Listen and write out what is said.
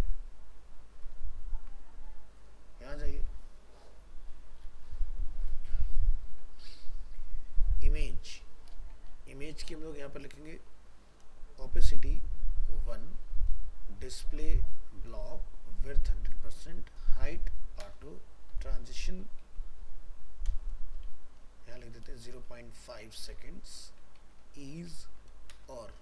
यहाँ जाइए, image, image की हम लोग यहाँ पर लिखेंगे opacity 1, display block width 100%, height auto, transition यहाँ लिख देते हैं 0.5 सेकेंड्स, ईज और